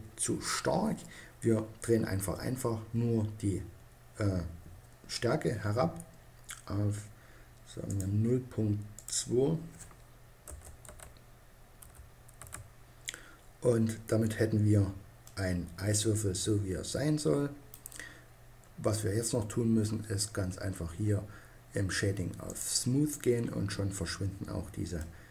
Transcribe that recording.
zu stark. Wir drehen einfach nur die Stärke herab auf, sagen wir, 0.2 und damit hätten wir ein Eiswürfel, so wie er sein soll. Was wir jetzt noch tun müssen, ist ganz einfach hier im Shading auf Smooth gehen und schon verschwinden auch diese